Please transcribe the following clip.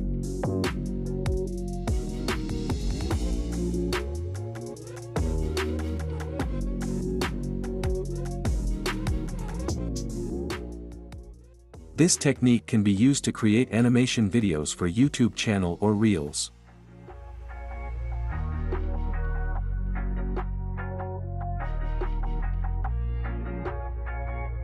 This technique can be used to create animation videos for YouTube channel or Reels.